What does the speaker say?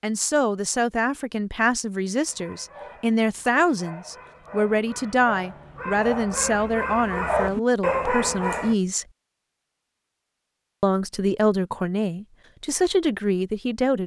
And so the South African passive resistors, in their thousands, were ready to die rather than sell their honor for a little personal ease. Belongs to the elder Corneille to such a degree that he doubted